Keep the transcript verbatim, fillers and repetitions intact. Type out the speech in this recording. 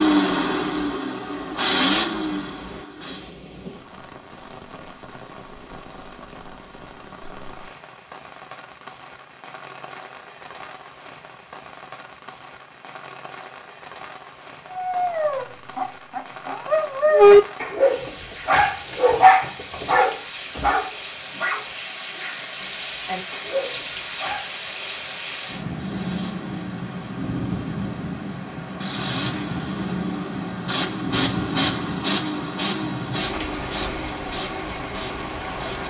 (no speech)